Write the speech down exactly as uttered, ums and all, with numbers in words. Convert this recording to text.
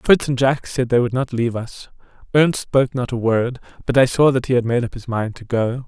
Fritz and Jack said they would not leave us. Ernst spoke not a word, but I saw that he had made up his mind to go.